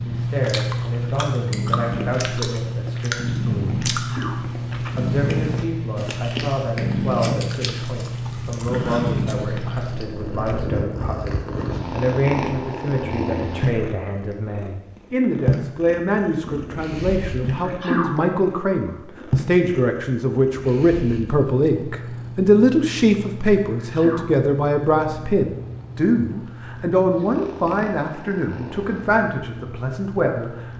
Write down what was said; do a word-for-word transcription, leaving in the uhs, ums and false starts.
There, and it dawned on me that I could outwitness that strange scheme. Observing its leaf moss, I saw that it swelled at certain points from low volumes that were encrusted with limestone deposits, and arranged with a symmetry that betrayed the hand of man. In the desk lay a manuscript translation of Hauptmann's Michael Kramer, the stage directions of which were written in purple ink, and a little sheaf of papers held together by a brass pin. Do, and on one fine afternoon took advantage of the pleasant weather